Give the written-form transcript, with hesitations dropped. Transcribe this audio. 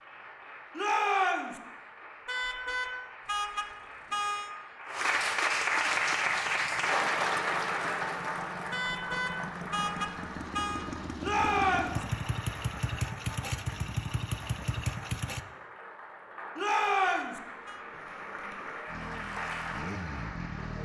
No!